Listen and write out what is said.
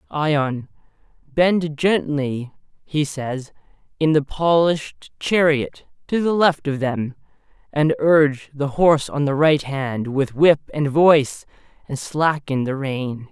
Ion. Bend gently, he says, in the polished chariot to the left of them, and urge the horse on the right hand with whip and voice, and slacken the rein.